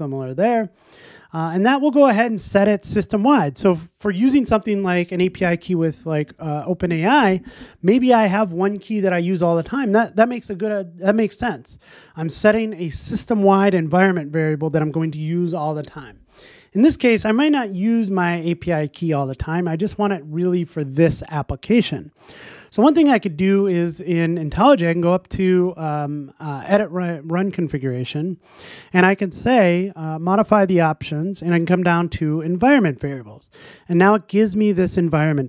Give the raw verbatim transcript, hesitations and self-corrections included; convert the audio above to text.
similar there. Uh, and that will go ahead and set it system-wide. So for using something like an A P I key with like uh, OpenAI, maybe I have one key that I use all the time. That that makes a good uh, that makes sense. I'm setting a system-wide environment variable that I'm going to use all the time. In this case, I might not use my A P I key all the time. I just want it really for this application. So one thing I could do is in IntelliJ, I can go up to um, uh, edit run, run configuration, and I can say uh, modify the options, and I can come down to environment variables. And now it gives me this environment